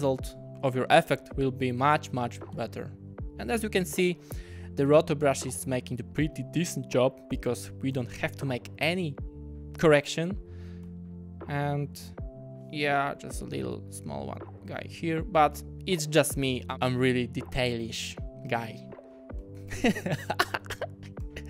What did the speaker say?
result of your effect will be much better. And as you can see, the roto brush is making a pretty decent job because we don't have to make any correction. And yeah, just a little small one guy here, but it's just me. I'm really detailish guy.